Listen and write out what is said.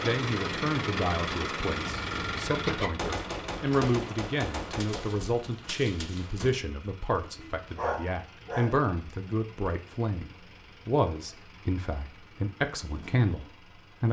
Then he returned the dial to its place, set the pointer, and removed it again to note the resultant change in the position of the parts affected by the act, and burned with a good bright flame. Was, in fact, an excellent candle, and